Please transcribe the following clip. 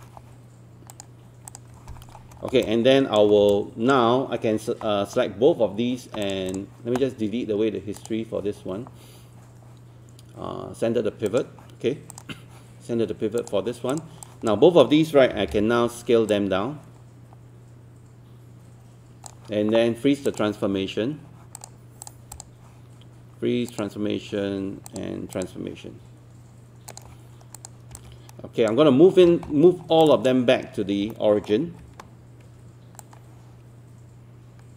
Okay, and then now I can select both of these, and let me just delete away the history for this one. Center the pivot, okay. Center the pivot for this one. Now both of these, right, I can now scale them down. And then freeze the transformation. Freeze, transformation, and transformation. Okay, I'm going to move all of them back to the origin.